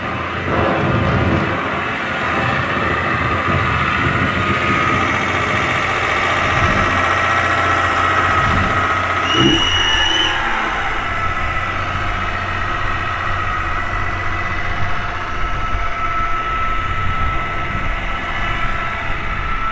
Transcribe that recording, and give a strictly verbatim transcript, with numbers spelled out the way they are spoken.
(no speech)